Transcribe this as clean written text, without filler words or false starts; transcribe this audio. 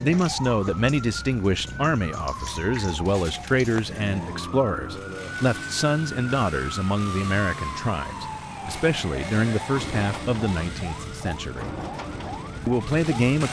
They must know that many distinguished army officers, as well as traders and explorers, left sons and daughters among the American tribes, especially during the first half of the 19th century. We'll play the game